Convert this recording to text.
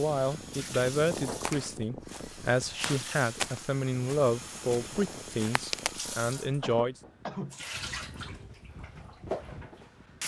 While it diverted Christine, as she had a feminine love for pretty things and enjoyed